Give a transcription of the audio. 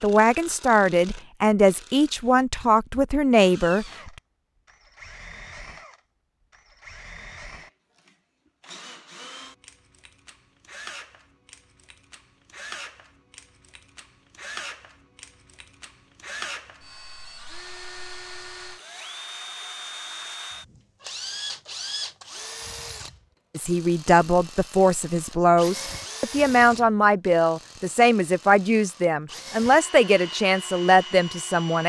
The wagon started, and as each one talked with her neighbor, he redoubled the force of his blows. Put the amount on my bill, the same as if I'd used them, unless they get a chance to let them to someone